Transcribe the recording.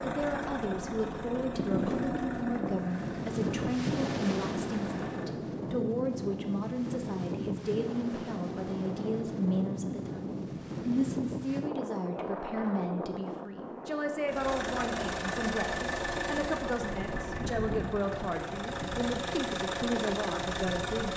but there are others who look forward to the Republican form of government as a tranquil and lasting state, towards which modern society is daily impelled by the ideas and manners of the time, and who sincerely desire to prepare men to be free. Shall I say about all 1 egg, some bread, and a couple dozen eggs, which I will get boiled hard for you, when the pink of the Kaiser law has got a good